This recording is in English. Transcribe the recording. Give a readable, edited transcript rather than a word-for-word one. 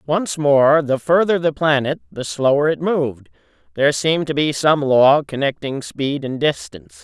Once more, the further the planet, the slower it moved. There seemed to be some law connecting speed and distance.